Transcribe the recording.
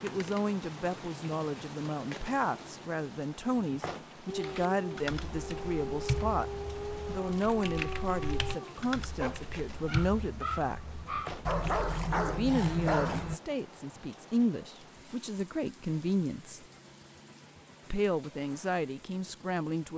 It was owing to Beppo's knowledge of the mountain paths, rather than Tony's, which had guided them to this agreeable spot, though no one in the party except Constance appeared to have noted the fact. "He has been in the United States, and speaks English, which is a great convenience." Pale with anxiety, came scrambling to